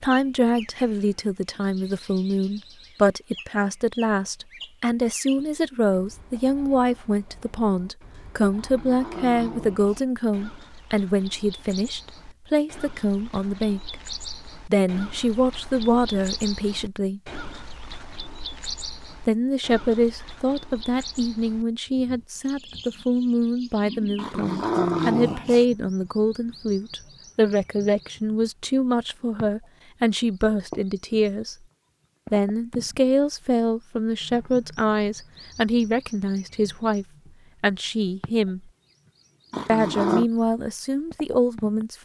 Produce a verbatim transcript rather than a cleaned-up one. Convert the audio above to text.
Time dragged heavily till the time of the full moon, but it passed at last, and as soon as it rose, the young wife went to the pond, combed her black hair with a golden comb, and when she had finished, placed the comb on the bank. Then she watched the water impatiently. Then the shepherdess thought of that evening when she had sat at the full moon by the mill pond, and had played on the golden flute. The recollection was too much for her, and she burst into tears. Then the scales fell from the shepherd's eyes, and he recognized his wife, and she him. Badger meanwhile assumed the old woman's